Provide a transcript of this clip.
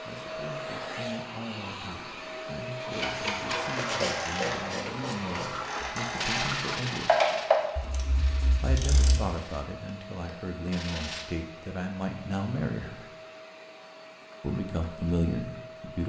I had never thought about it until I heard Leonore state that I might now marry her. We'll become familiar.